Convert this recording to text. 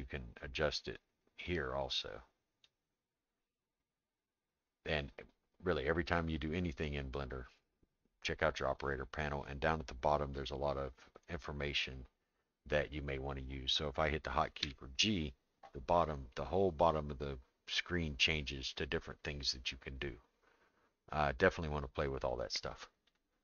you can adjust it here also. And really, every time you do anything in Blender, check out your operator panel, and down at the bottom there's a lot of information that you may want to use. So if I hit the hotkey for G, the whole bottom of the screen changes to different things that you can do. Definitely want to play with all that stuff.